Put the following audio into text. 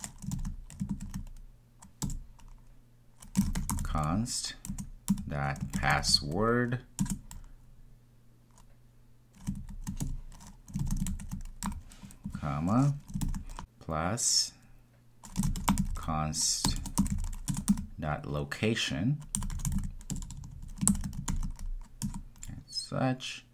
const that password comma plus const dot location and such.